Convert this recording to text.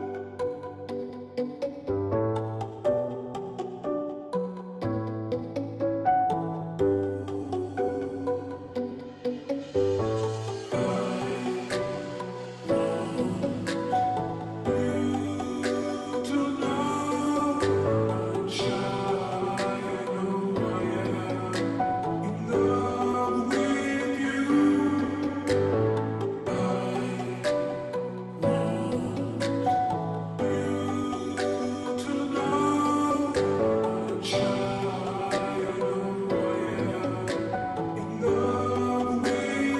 (no speech)